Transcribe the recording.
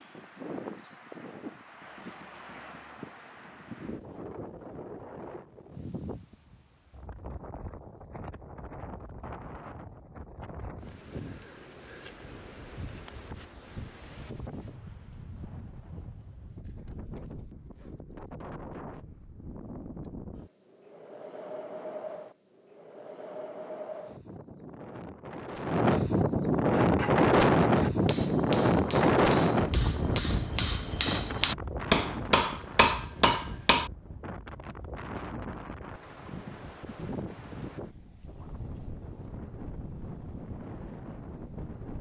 (no speech)